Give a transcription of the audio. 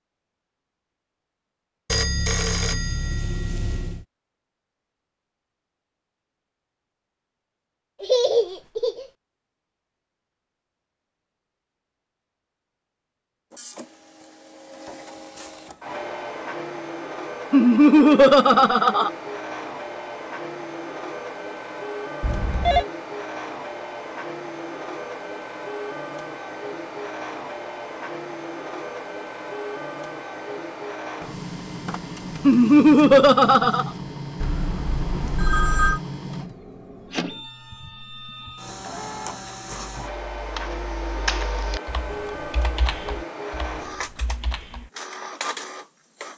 (no speech)